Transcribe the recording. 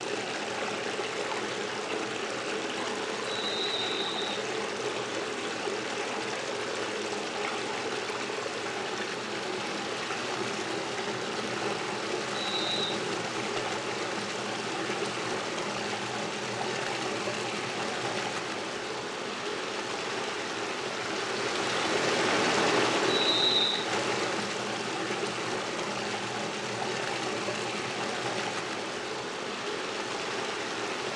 (no speech)